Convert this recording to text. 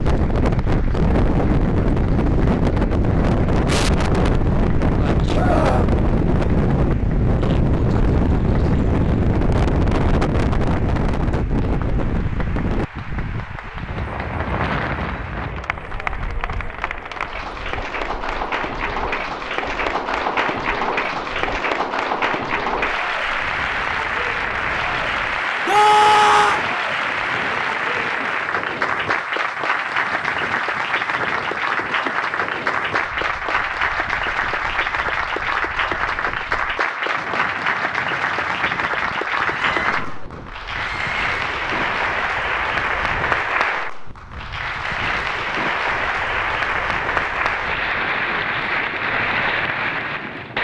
(no speech)